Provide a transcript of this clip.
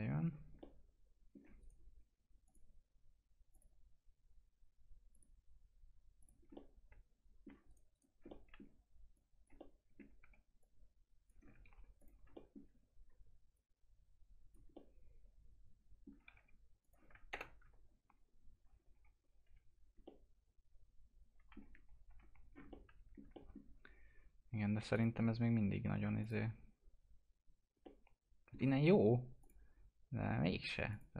jön. Igen, de szerintem ez még mindig nagyon Innen jó, de mégse.